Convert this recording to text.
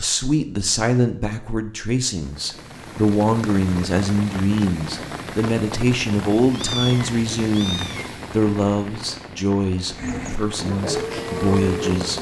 Sweet the silent backward tracings, the wanderings as in dreams, the meditation of old times resumed, their loves, joys, persons, voyages,